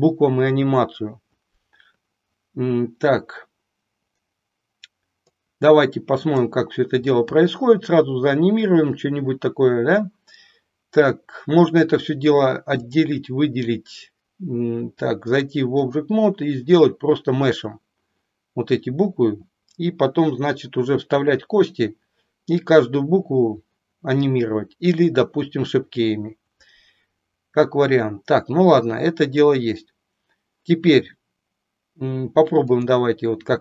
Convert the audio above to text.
буквам и анимацию. Так. Давайте посмотрим, как все это дело происходит. Сразу заанимируем что-нибудь такое, да? Так, можно это все дело отделить, выделить. Так, зайти в Object Mode и сделать просто мешем. Вот эти буквы. И потом, значит, уже вставлять кости и каждую букву анимировать. Или, допустим, шипкеями. Как вариант. Так, ну ладно, это дело есть. Теперь попробуем, давайте, вот как